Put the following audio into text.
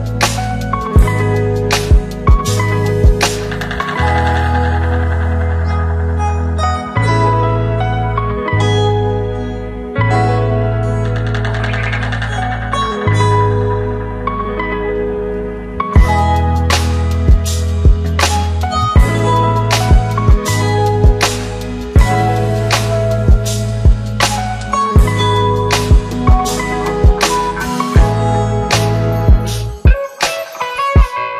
(no speech)